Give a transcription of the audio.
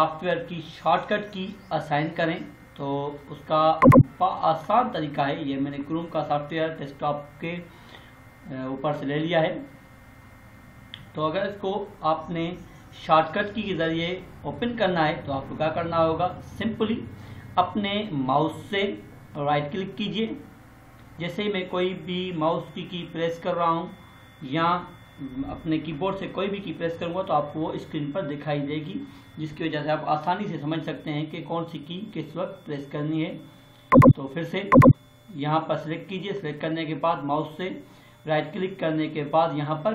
Software की shortcut की assign करें तो उसका आसान तरीका है, ये मैंने क्रोम का सॉफ्टवेयर डेस्कटॉप के ऊपर से ले लिया है। तो अगर इसको आपने शॉर्टकट की के ज़रिए ओपन करना है तो आपको क्या करना होगा, सिंपली अपने माउस से राइट क्लिक कीजिए। जैसे ही मैं कोई भी माउस की प्रेस कर रहा हूँ या अपने कीबोर्ड से कोई भी की प्रेस करूँगा तो आपको वो स्क्रीन पर दिखाई देगी, जिसकी वजह से आप आसानी से समझ सकते हैं कि कौन सी की किस वक्त प्रेस करनी है। तो फिर से यहाँ पर सिलेक्ट कीजिए। सिलेक्ट करने के बाद माउस से राइट क्लिक करने के बाद यहाँ पर